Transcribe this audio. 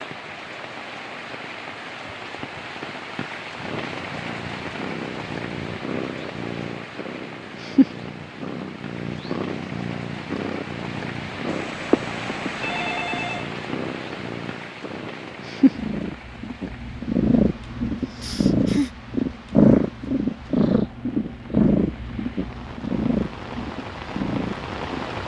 (no speech)